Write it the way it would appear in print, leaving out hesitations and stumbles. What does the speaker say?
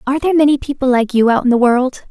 Are there many people like you out in the world?